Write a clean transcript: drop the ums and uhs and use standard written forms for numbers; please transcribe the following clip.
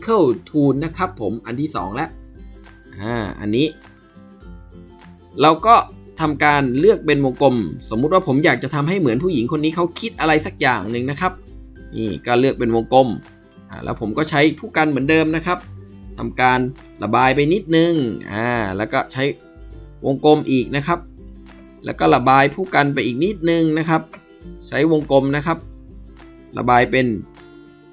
Medical Tool นะครับผมอันที่2แล้วอันนี้เราก็ทำการเลือกเป็นวงกลมสมมุติว่าผมอยากจะทำให้เหมือนผู้หญิงคนนี้เขาคิดอะไรสักอย่างหนึ่งนะครับนี่ก็เลือกเป็นวงกลมแล้วผมก็ใช้ผู้กันเหมือนเดิมนะครับทำการระบายไปนิดนึงแล้วก็ใช้วงกลมอีกนะครับแล้วก็ระบายผู้กันไปอีกนิดนึงนะครับใช้วงกลมนะครับระบายเป็น